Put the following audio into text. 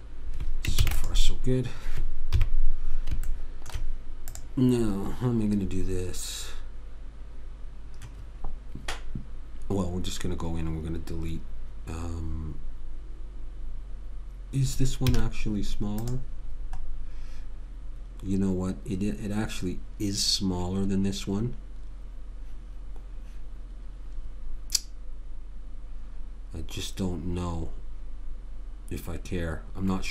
So far, so good. Now, how am I going to do this? Well, we're just going to go in and we're going to delete. Is this one actually smaller? You know what? It actually is smaller than this one. I just don't know if I care. I'm not sure.